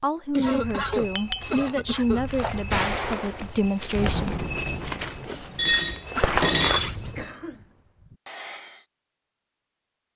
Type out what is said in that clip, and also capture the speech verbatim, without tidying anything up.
All who knew her, too, knew that she never could abide public demonstrations.